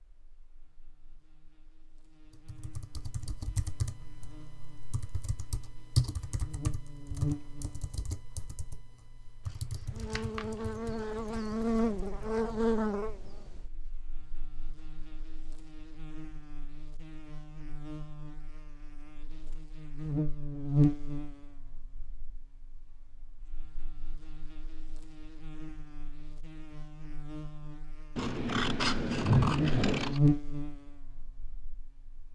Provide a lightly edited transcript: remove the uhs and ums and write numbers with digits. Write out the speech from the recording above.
(no speech)